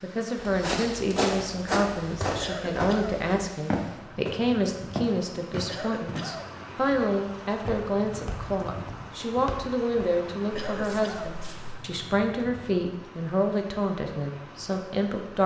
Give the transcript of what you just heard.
Because of her intense eagerness and confidence that she had only to ask him, it came as the keenest of disappointments. Finally, after a glance at the clock, she walked to the window to look for her husband. She sprang to her feet and hurled a taunt at him, some imp of